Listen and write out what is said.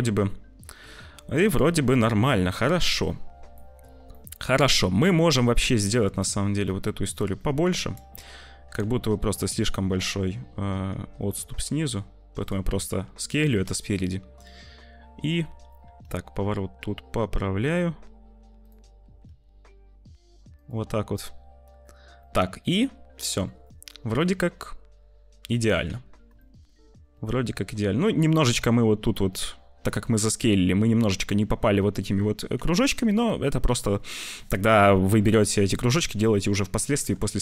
И вроде бы нормально, хорошо. Хорошо, мы можем вообще сделать на самом деле вот эту историю побольше. Как будто бы просто слишком большой отступ снизу. Поэтому я просто скейлю это спереди. И так, поворот тут поправляю. Вот так вот. Так, и все. Вроде как идеально. Вроде как идеально. Ну, немножечко мы вот тут вот, так как мы заскейлили, мы немножечко не попали вот этими вот кружочками, но это просто тогда вы берете эти кружочки, делаете уже впоследствии после